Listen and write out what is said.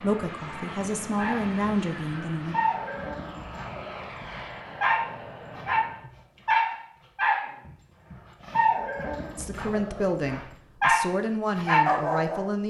Mocha coffee has a smaller and rounder bean than normal. It's the Corinth building. A sword in one hand, a rifle in the